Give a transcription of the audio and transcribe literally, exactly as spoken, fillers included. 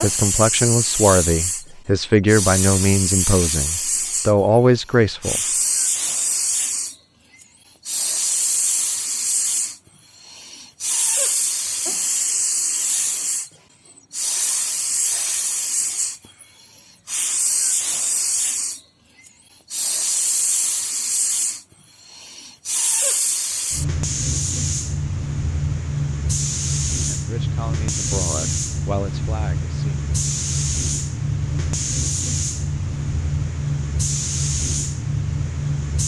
His complexion was swarthy, his figure by no means imposing, though always graceful. Rich colonies abroad, while its flag is seen.